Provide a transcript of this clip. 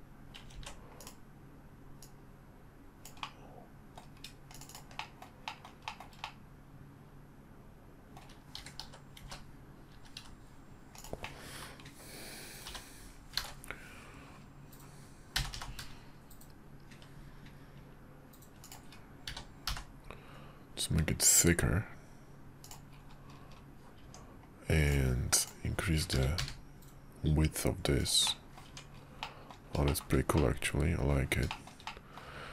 Let's make it thicker and increase the width of this. Oh, that's pretty cool actually, I like it.